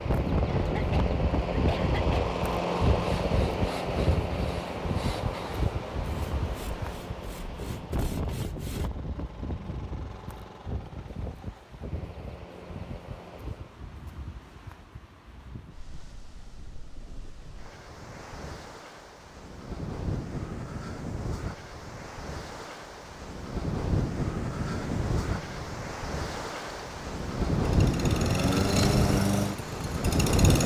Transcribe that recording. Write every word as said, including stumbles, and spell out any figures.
(no speech)